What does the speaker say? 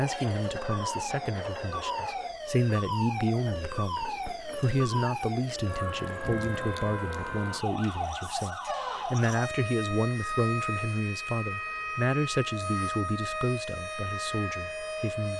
asking him to promise the second of her conditions, saying that it need be only a promise, for he has not the least intention of holding to a bargain with one so evil as yourself, and that after he has won the throne from Henry his father, matters such as these will be disposed of by his soldier, if need